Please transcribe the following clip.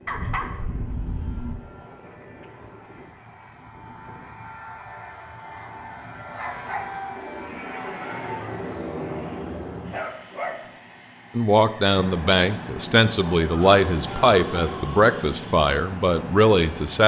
and walked down the bank, ostensibly to light his pipe at the breakfast fire, but really to